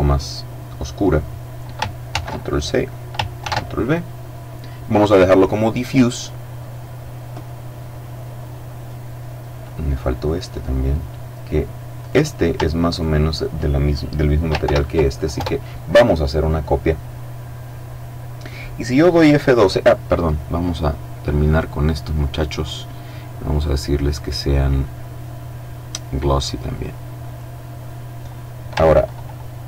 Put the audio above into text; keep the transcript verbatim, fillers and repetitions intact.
más oscura. Control C, Control V. Vamos a dejarlo como diffuse. Me faltó este también, que este es más o menos de la mis- del mismo material que este, así que vamos a hacer una copia. Y si yo doy F doce, ah, perdón, vamos a terminar con estos muchachos. Vamos a decirles que sean glossy también. Ahora,